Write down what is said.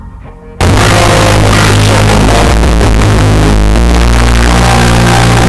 (no speech)